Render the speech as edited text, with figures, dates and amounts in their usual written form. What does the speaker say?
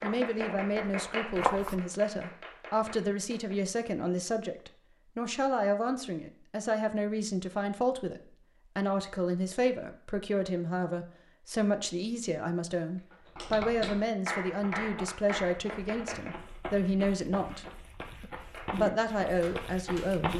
You may believe I made no scruple to open his letter, after the receipt of your second on this subject, nor shall I of answering it, as I have no reason to find fault with it. An article in his favour procured him, however, so much the easier, I must own, by way of amends for the undue displeasure I took against him, though he knows it not. But that I owe, as you own,